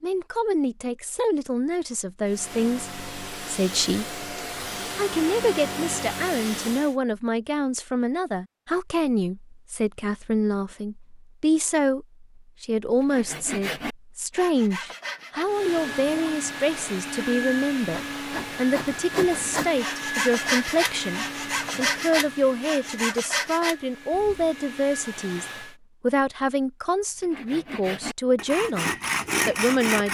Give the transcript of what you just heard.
Men commonly take so little notice of those things," said she. "I can never get Mr. Aaron to know one of my gowns from another." "How can you?" said Catherine, laughing. "Be so," she had almost said, "strange. How are your various dresses to be remembered, and the particular state of your complexion and curl of your hair to be described in all their diversities, without having constant recourse to a journal, that women might